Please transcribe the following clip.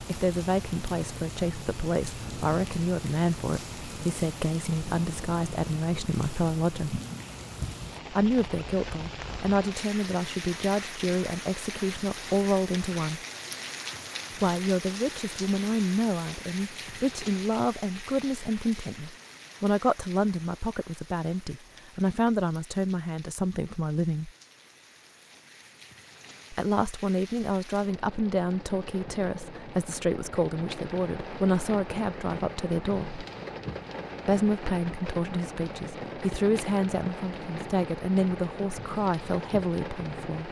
If there's a vacant place for a chief of the police, I reckon you're the man for it, he said, gazing with undisguised admiration at my fellow lodger. I knew of their guilt though, and I determined that I should be judge, jury and executioner all rolled into one. Why, you're the richest woman I know, Aunt Emmy, rich in love and goodness and contentment. When I got to London, my pocket was about empty, and I found that I must turn my hand to something for my living. At last one evening I was driving up and down Torquay Terrace, as the street was called in which they boarded, when I saw a cab drive up to their door. Spasm of pain contorted his features. He threw his hands out in front of him, staggered, and then with a hoarse cry fell heavily upon the floor.